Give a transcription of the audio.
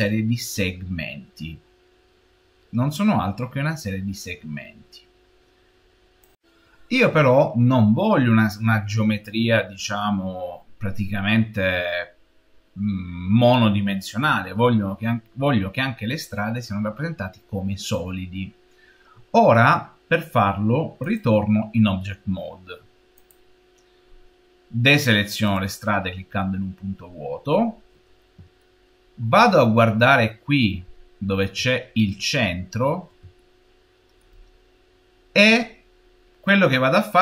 serie di segmenti. Non sono altro che una serie di segmenti. Io però non voglio una geometria, diciamo, praticamente monodimensionale, voglio che anche le strade siano rappresentate come solidi. Ora, per farlo, ritorno in Object Mode. Deseleziono le strade cliccando in un punto vuoto. Vado a guardare qui dove c'è il centro e quello che vado a fare